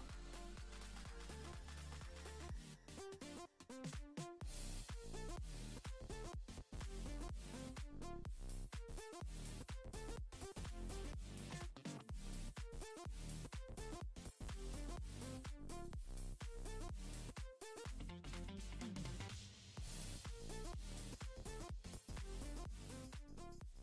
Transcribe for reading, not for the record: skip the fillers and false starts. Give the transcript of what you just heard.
(no speech)